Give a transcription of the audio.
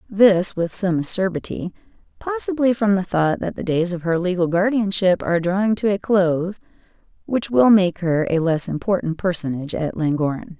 This with some acerbity, possibly from the thought that the days of her legal guardianship are drawing to a close, which will make her a less important personage at Llangorren.